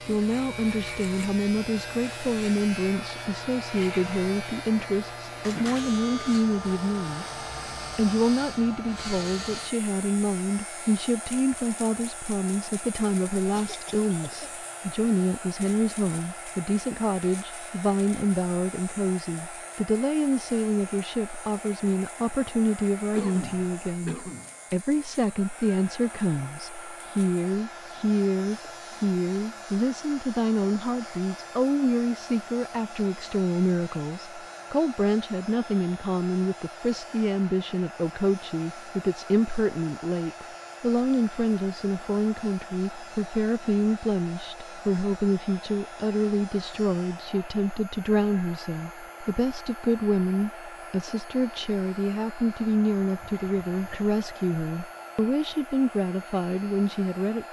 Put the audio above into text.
You'll now understand how my mother's grateful remembrance associated her with the interests of more than one community of men, and you will not need to be told what she had in mind when she obtained my father's promise at the time of her last illness. Adjoining it was Henry's home, a decent cottage, vine-embowered and cozy. The delay in the sailing of your ship offers me an opportunity of writing to you again. Every second the answer comes. Here, here, here. Listen to thine own heartbeats, O weary seeker after external miracles. Cold Branch had nothing in common with the frisky ambition of Okochee, with its impertinent lake. Alone and friendless in a foreign country, her fair fame blemished, her hope in the future utterly destroyed, she attempted to drown herself. The best of good women, a sister of Charity, happened to be near enough to the river to rescue her. Her wish had been gratified when she had read it